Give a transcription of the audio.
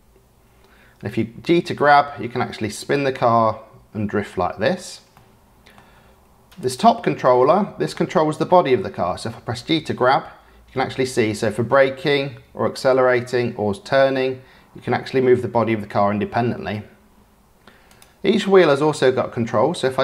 And if you G to grab, you can actually spin the car and drift like this. This top controller, this controls the body of the car. So if I press G to grab, you can actually see, so for braking or accelerating or turning, you can actually move the body of the car independently. Each wheel has also got controls, so if I